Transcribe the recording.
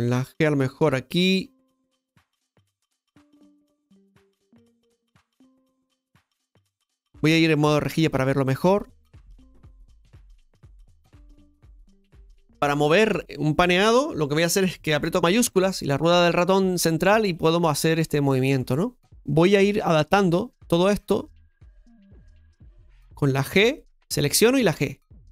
La G a lo mejor aquí. Voy a ir en modo rejilla para verlo mejor. Para mover un paneado, lo que voy a hacer es que aprieto mayúsculas y la rueda del ratón central y puedo hacer este movimiento, ¿no? Voy a ir adaptando todo esto con la G, selecciono y la G.